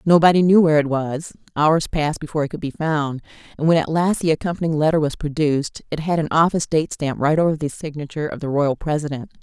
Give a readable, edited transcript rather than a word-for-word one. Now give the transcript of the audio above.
Nobody knew where it was. Hours passed before it could be found, and when at last the accompanying letter was produced, it had an office date stamp right over the signature of the royal president.